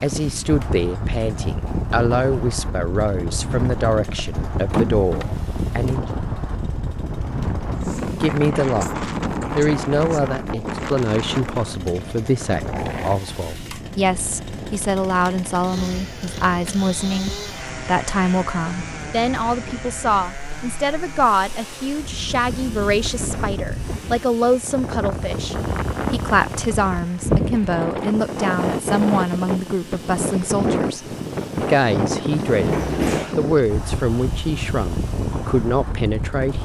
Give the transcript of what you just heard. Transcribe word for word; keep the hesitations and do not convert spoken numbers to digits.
As he stood there panting, a low whisper rose from the direction of the door, and he... Give me the light. There is no other explanation possible for this act, Oswald. Yes, he said aloud and solemnly, his eyes moistening. That time will come. Then all the people saw, instead of a god, a huge, shaggy, voracious spider, like a loathsome cuttlefish. He clapped his arms akimbo and looked down at someone among the group of bustling soldiers. Gaze he dreaded. The words from which he shrunk could not penetrate